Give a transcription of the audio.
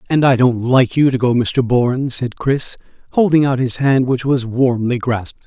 "And I don't like you to go, Mr. Bourne," said Chris, holding out his hand, which was warmly grasped.